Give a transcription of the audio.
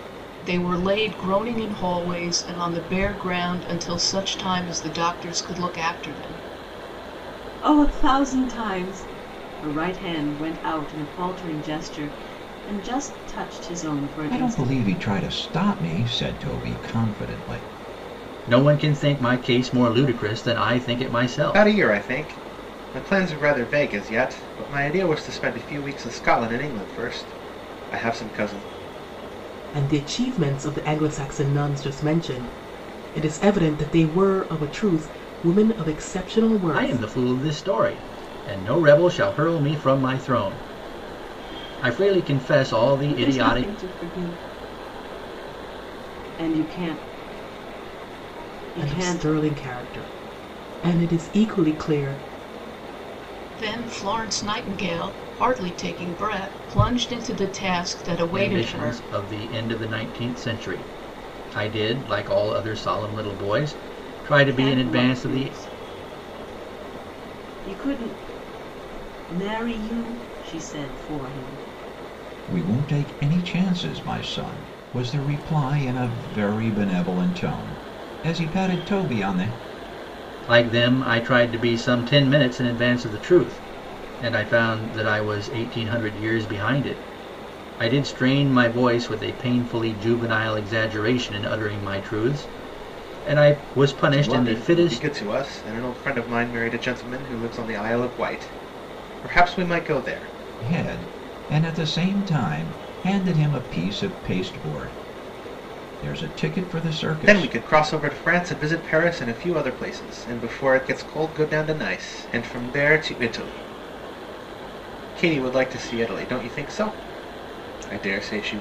They were laid groaning in hallways and on the bare ground until such time as the doctors could look after them. Oh, 1,000 times! Her right hand went out in a faltering gesture and just touched his own for an instant. I don't believe he'd try to stop me, said Toby confidently. No one can think my case more ludicrous than I think it myself. About a year, I think. My plans are rather vague as yet, but my idea was to spend a few weeks in Scotland and England first. I have some cousins. And the achievements of the Anglo-Saxon nuns just mentioned, it is evident that they were, of a truth, women of exceptional worth. I am the fool of this story, and no rebel shall hurl me from my throne. I freely confess all the idiotic... There's nothing to forgive. And you can't... And sterling character. And it is equally clear. Then Florence Nightingale, hardly taking breath, plunged into the task that awaited her. Of the end of the 19th century. I did, like all other solemn little boys, try to be in advance of the... You couldn't marry you, she said for him. We won't take any chances, my son, was the reply in a very benevolent tone, as he patted Toby on the... Like them, I tried to be some 10 minutes in advance of the truth, and I found that I was 1,800 years behind it. I did strain my voice with a painfully juvenile exaggeration in uttering my truths, and I was punished in the fittest... Be good to us, and an old friend of mine married a gentleman who lives on the Isle of Wight. Perhaps we might go there. Head, and at the same time handed him a piece of pasteboard. There's a ticket for the circus. Then we could cross over to France and visit Paris and a few other places, and before it gets cold, go down to Nice, and from there to Italy. Katie would like to see Italy, don't you think so? I dare say she